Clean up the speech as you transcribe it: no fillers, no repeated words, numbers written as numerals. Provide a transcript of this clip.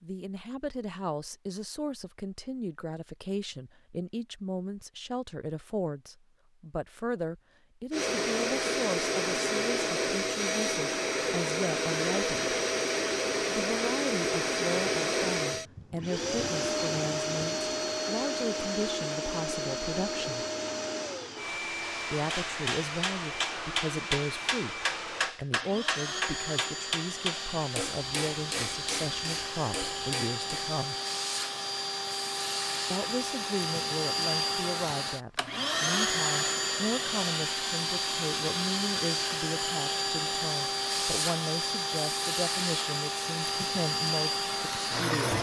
The inhabited house is a source of continued gratification in each moment's shelter it affords, but further, it is the durable source of a series of future uses as yet unripened. The variety of flora and fauna and their fitness for man's needs largely condition the possible production. The apple tree is valued because it bears fruit, and the orchard because the trees give promise of yielding a succession of crops for years to come. Doubtless agreement will at length be arrived at. Meantime, no economist can dictate what meaning is to be attached to the term, but one may suggest the definition that seems to him most expedient.